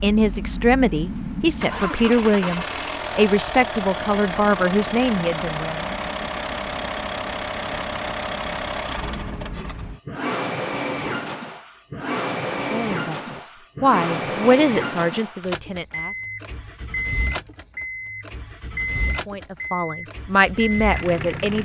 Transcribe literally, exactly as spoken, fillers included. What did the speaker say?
In his extremity, he sent for Peter Williams, a respectable colored barber whose name he had been wearing. Whaling vessels. Why, what is it, Sergeant? The lieutenant asked. On the point of falling, might be met with at any